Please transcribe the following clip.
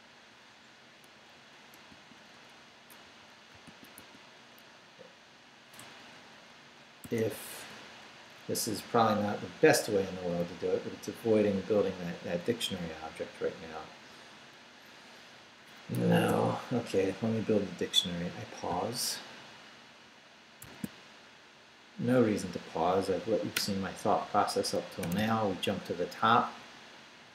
if this is probably not the best way in the world to do it, but it's avoiding building that dictionary object right now. No, okay, let me build a dictionary. I pause. No reason to pause. I've let you see my thought process up till now. We jump to the top.